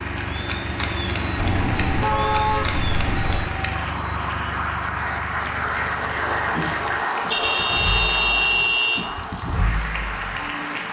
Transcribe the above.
(no speech)